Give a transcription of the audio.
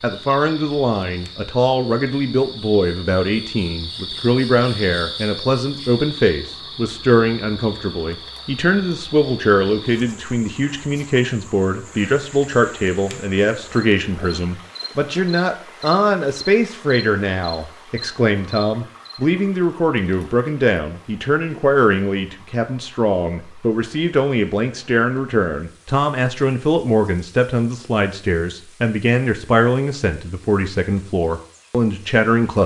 At the far end of the line, a tall, ruggedly built boy of about 18, with curly brown hair and a pleasant, open face, was stirring uncomfortably. He turned to the swivel chair located between the huge communications board, the adjustable chart table, and the astrogation prism. "But you're not on a space freighter now!" exclaimed Tom. Believing the recording to have broken down, he turned inquiringly to Captain Strong, but received only a blank stare in return. Tom, Astro, and Philip Morgan stepped onto the slide stairs and began their spiraling ascent to the 42nd floor, and chattering cluster.